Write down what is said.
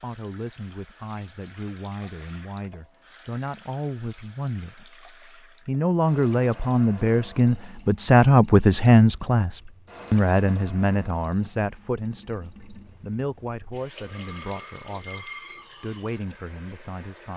Otto listened with eyes that grew wider and wider, though not all with wonder. He no longer lay upon the bearskin, but sat up with his hands clasped. Conrad and his men-at-arms sat foot in stirrup. The milk-white horse that had been brought for Otto stood waiting for him beside his father.